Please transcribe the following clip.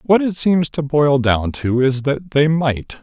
What it seems to boil down to is that they might.